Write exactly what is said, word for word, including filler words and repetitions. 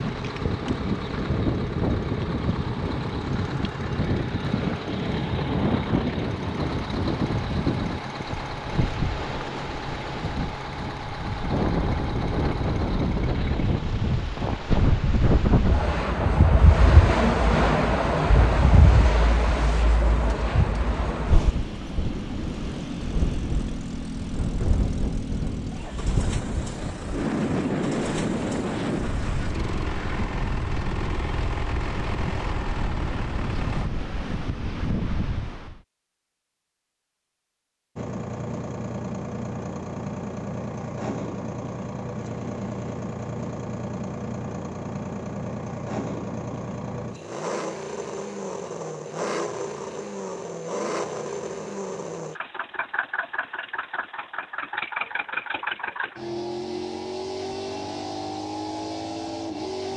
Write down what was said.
(no speech)